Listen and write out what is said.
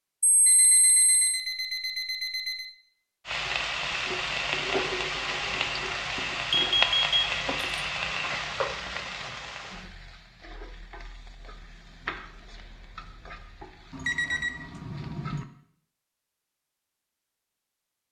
(no speech)